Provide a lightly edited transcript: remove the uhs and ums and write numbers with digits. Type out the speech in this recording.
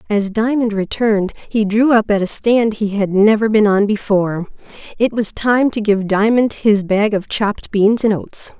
As Diamond returned, he drew up at a stand he had never been on before. It was time to give Diamond his bag of chopped beans and oats.